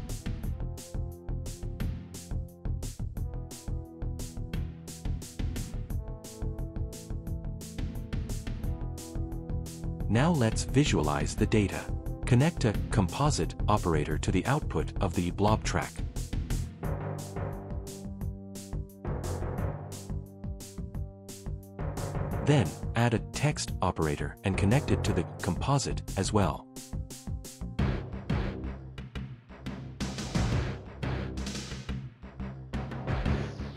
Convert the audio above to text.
Now let's visualize the data. Connect a composite operator to the output of the blob track. Then, add a text operator and connect it to the composite as well.